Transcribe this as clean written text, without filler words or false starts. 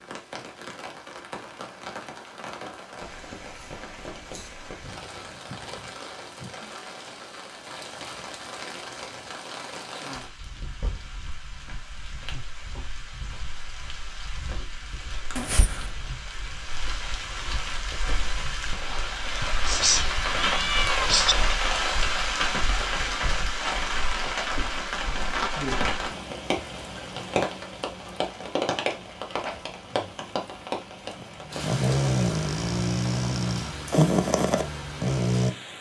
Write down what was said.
(no speech)